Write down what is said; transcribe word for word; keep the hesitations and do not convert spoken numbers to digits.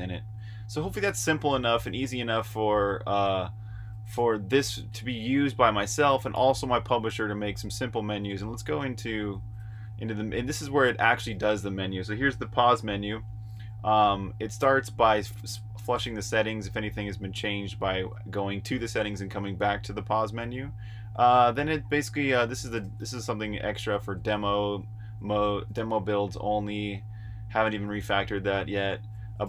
in it. So hopefully that's simple enough and easy enough for uh, for this to be used by myself and also my publisher to make some simple menus. And let's go into into the and this is where it actually does the menu. So here's the pause menu. Um, it starts by flushing the settings if anything has been changed by going to the settings and coming back to the pause menu. Uh, then it basically uh, this is the this is something extra for demo mode, demo builds only. Haven't even refactored that yet. Uh,